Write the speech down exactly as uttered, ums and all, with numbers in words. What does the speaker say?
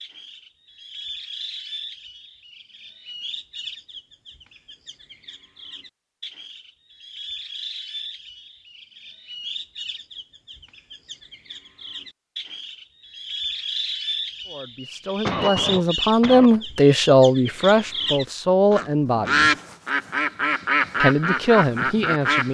Lord bestow his blessings upon them, they shall refresh both soul and body. Intended to kill him, he answered me.